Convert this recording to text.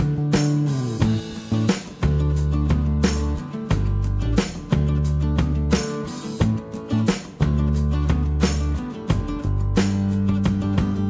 (no speech)